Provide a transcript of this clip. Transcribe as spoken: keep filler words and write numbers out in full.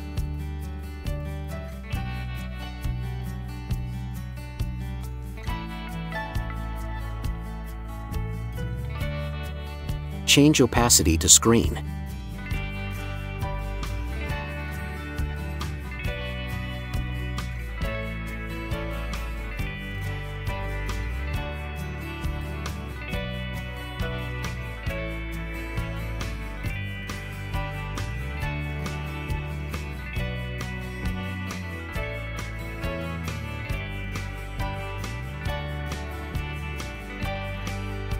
Change opacity to screen.